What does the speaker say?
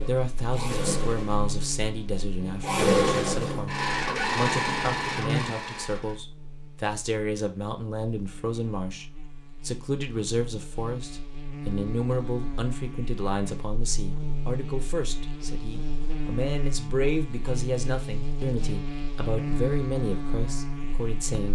There are thousands of square miles of sandy desert in Africa set apart, much of the Arctic and Antarctic circles, vast areas of mountain land and frozen marsh, secluded reserves of forest, and innumerable unfrequented lines upon the sea. "Article 1st, said he. "A man is brave because he has nothing." Unity, about very many of Christ's recorded sayings